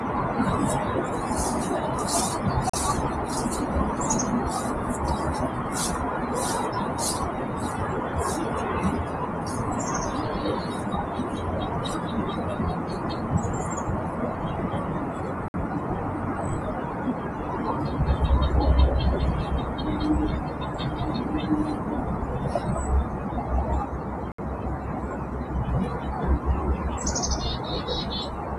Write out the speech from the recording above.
(no speech)